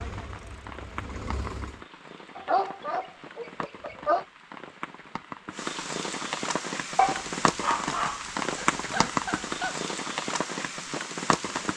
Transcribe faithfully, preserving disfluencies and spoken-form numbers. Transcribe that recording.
(no speech)